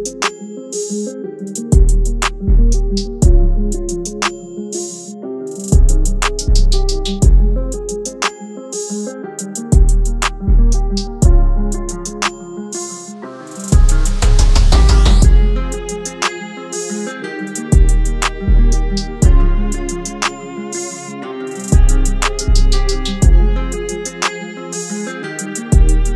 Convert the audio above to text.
(no speech)